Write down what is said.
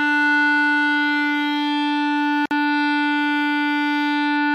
(no speech)